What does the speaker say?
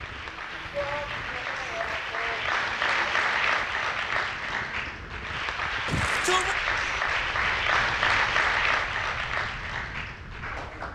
(no speech)